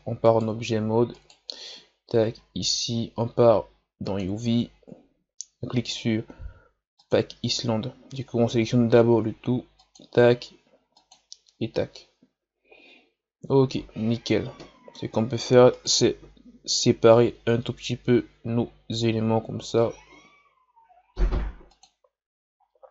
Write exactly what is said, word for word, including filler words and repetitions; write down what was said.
on part en objet mode, tac, ici on part dans U V, on clique sur Pack Island, du coup on sélectionne d'abord le tout, tac, et tac. Ok, nickel. Ce qu'on peut faire, c'est séparer un tout petit peu nos éléments comme ça.